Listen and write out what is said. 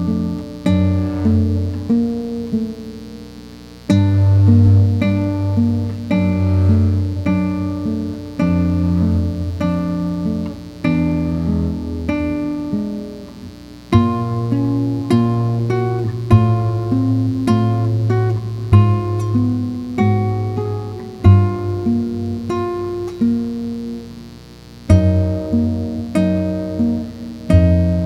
(no speech)